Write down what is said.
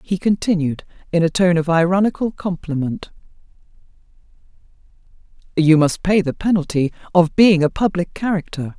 he continued in a tone of ironical compliment. "You must pay the penalty of being a public character."